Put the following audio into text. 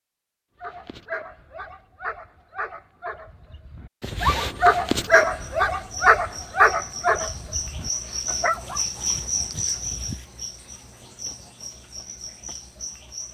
(no speech)